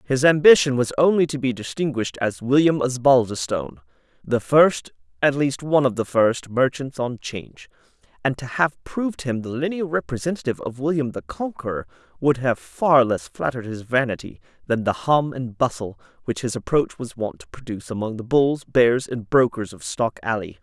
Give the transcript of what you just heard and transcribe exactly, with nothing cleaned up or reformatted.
His ambition was only to be distinguished as William Osbaldistone, the first, at least one of the first, merchants on 'Change, and to have proved him the lineal representative of William the Conqueror would have far less flattered his vanity than the hum and bustle which his approach was wont to produce among the bulls, bears, and brokers of Stock Alley.